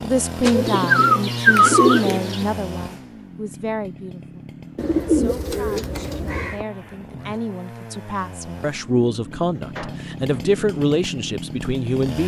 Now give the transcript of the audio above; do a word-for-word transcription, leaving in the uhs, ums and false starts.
This queen died, and the king soon married another wife, who was very beautiful, but so proud that she could not bear to think that anyone could surpass her. Fresh rules of conduct, and of different relationships between human beings.